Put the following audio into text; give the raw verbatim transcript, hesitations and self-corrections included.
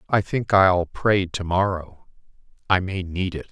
I think I'll pray tomorrow. I may need it.